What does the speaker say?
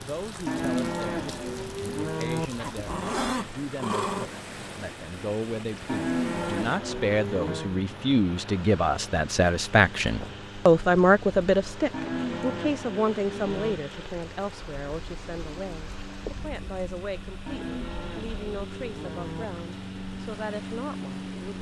Those who tell us their history, the occasion of their lives, do them no good. Let them go where they please. Do not spare those who refuse to give us that satisfaction. Both I mark with a bit of stick, in case of wanting some later to plant elsewhere or to send away. The plant dies away completely, leaving no trace above ground, so that if not one,